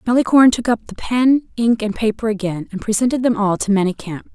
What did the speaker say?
Melicorn took up the pen, ink, and paper again and presented them all to Manicamp.